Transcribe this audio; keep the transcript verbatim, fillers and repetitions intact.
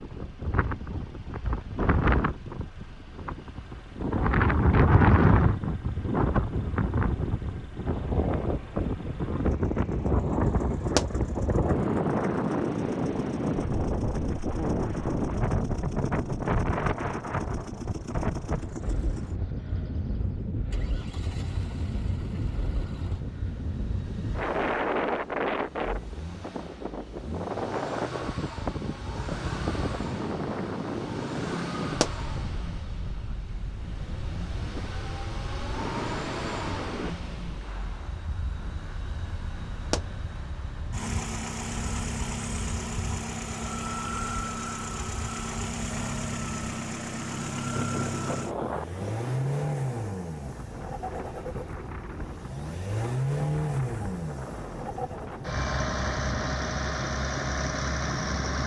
(no speech)